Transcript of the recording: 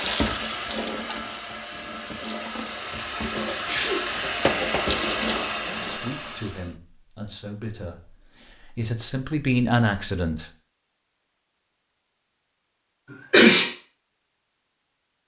Sweet to him, and so bitter. It had simply been an accident.